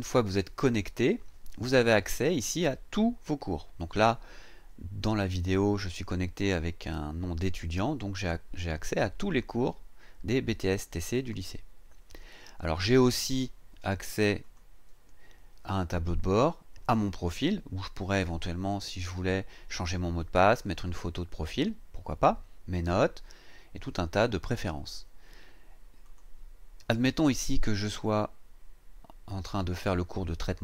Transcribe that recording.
Une fois que vous êtes connecté, vous avez accès ici à tous vos cours. Donc là, dans la vidéo, je suis connecté avec un nom d'étudiant, donc j'ai accès à tous les cours des BTS-TC du lycée. Alors j'ai aussi accès à un tableau de bord, à mon profil, où je pourrais éventuellement, si je voulais, changer mon mot de passe, mettre une photo de profil, pourquoi pas, mes notes, et tout un tas de préférences. Admettons ici que je sois en train de faire le cours de traitement